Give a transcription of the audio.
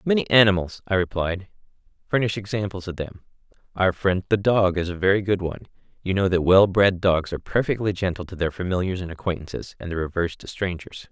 "Many animals," I replied. "Furnish examples of them." "Our friend the dog is a very good one. You know that well-bred dogs are perfectly gentle to their familiars and acquaintances, and the reverse to strangers."